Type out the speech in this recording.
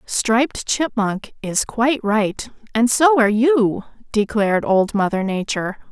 "Striped Chipmunk is quite right, and so are you," declared Old Mother Nature.